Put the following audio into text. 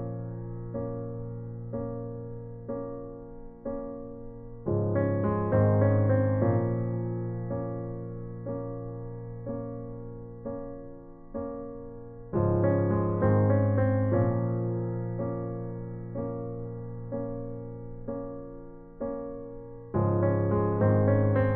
(no speech)